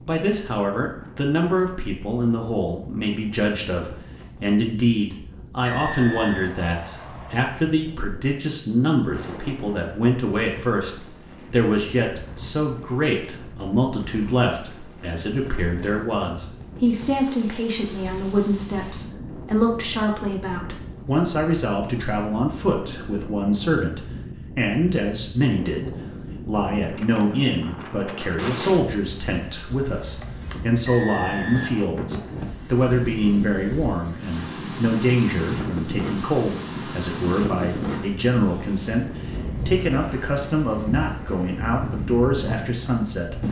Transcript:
By this, however, the number of people in the whole may be judged of, and indeed I often wondered that, after the prodigious numbers of people that went away at first, there was yet so great a multitude left, as it appeared there was. He stamped impatiently on the wooden steps, and looked sharply about. Once I resolved to travel on foot with one servant, and, as many did, lie at no inn, but carry a soldier's tent with us, and so lie in the fields, the weather being very warm, and no danger from taking cold, as it were, by a general consent, taken up the custom of not going out of doors after sunset,